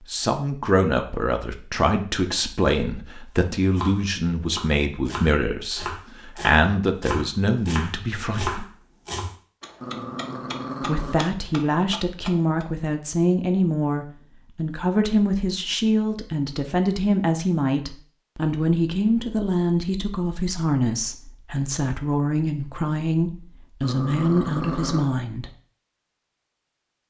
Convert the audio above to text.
Some grown-up or other tried to explain that the illusion was made with mirrors, and that there was no need to be frightened. With that he lashed at King Mark without saying any more, and covered him with his shield, and defended him as he might. And when he came to the land he took off his harness, and sat roaring and crying, as a man out of his mind.